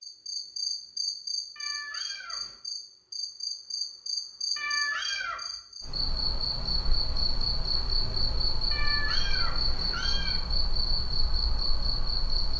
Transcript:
(no speech)